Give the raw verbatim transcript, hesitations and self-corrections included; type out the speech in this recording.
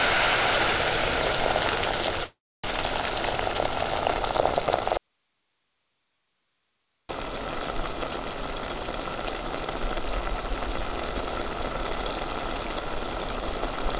(no speech)